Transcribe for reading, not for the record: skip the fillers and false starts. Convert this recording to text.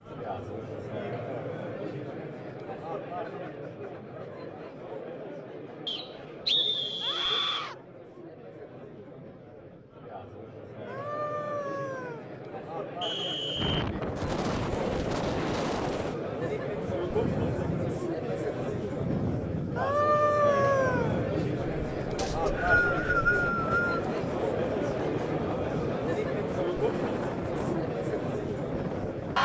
(no speech)